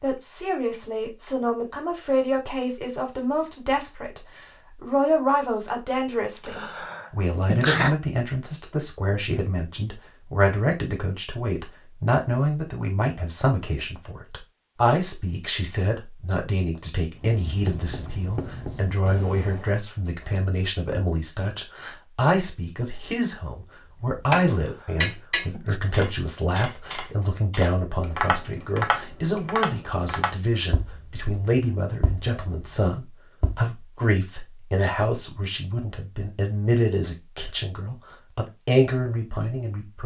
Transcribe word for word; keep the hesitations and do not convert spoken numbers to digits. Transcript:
But seriously, Sir Norman, I'm afraid your case is of the most desperate. Royal rivals are dangerous things." We alighted at one of the entrances to the square she had mentioned, where I directed the coach to wait, not knowing but that we might have some occasion for it. "I speak," she said, not deigning to take any heed of this appeal, and drawing away her dress from the contamination of Emily's touch, "I speak of his home, where I live, and," with her contemptuous laugh, and looking down upon the prostrate girl, "is a worthy cause of division between lady mother and gentleman's son; of grief in a house where she wouldn't have been admitted as a kitchen girl; of anger and repining and reproach